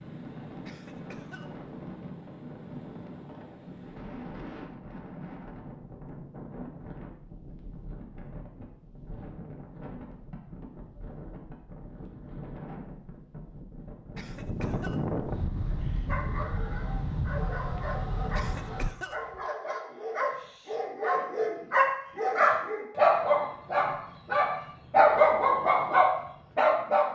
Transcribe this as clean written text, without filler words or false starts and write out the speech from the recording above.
(no speech)